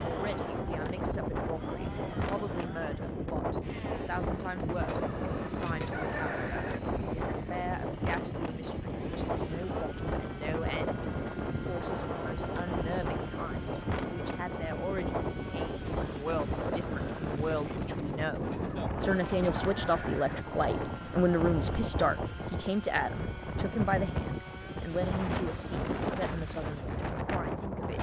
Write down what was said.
Already we are mixed up in robbery and probably murder, but 1,000 times worse than the crimes in the calendar. In an affair of ghastly mystery which has no bottom and no end, forces of the most unnerving kind, which had their origin in an age when the world was different from the world which we know. Sir Nathaniel switched off the electric light, and when the room was pitch dark, he came to Adam, took him by the hand, and led him to a seat set in the southern window. Why, think of it,